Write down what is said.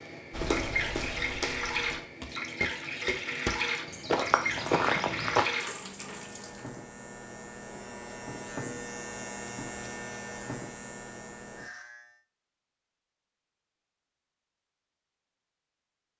(no speech)